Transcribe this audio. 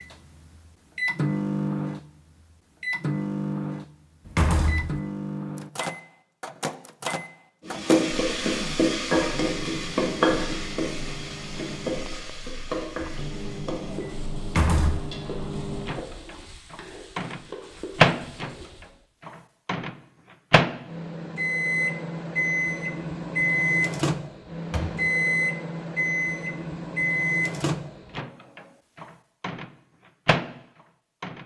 (no speech)